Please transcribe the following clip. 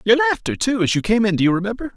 You laughed her, too, as you came in, do you remember?